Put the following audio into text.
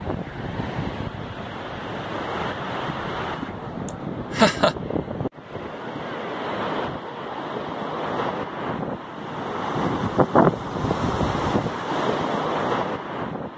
(no speech)